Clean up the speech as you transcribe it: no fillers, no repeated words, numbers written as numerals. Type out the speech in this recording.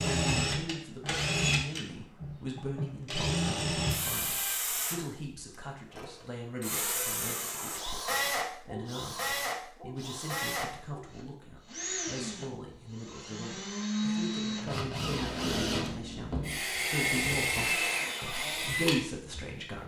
The memory was burning in fire. Little heaps of cartridges lay in readiness on the edge of the ditch, and another, in which a sentinel kept a comfortable lookout, lay sprawling in the middle of the room. They shouted. "These," said the strange gun,